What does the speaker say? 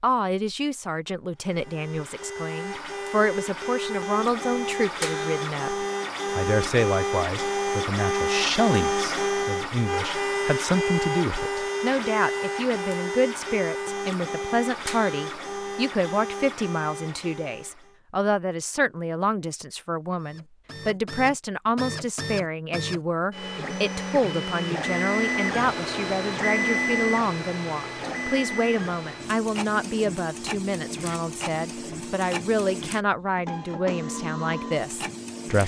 "Ah, it is you, Sergeant," Lieutenant Daniels exclaimed, for it was a portion of Ronald's own troop that had ridden up. I dare say, likewise, that the natural shelliness of the English had something to do with it. No doubt, if you had been in good spirits and with a pleasant party, you could have walked 50 miles in 2 days, although that is certainly a long distance for a woman. But depressed and almost despairing as you were, it told upon you generally, and doubtless you rather dragged your feet along than walked. "Please wait a moment. I will not be above 2 minutes, Ronald said, "but I really cannot ride into Williamstown like this."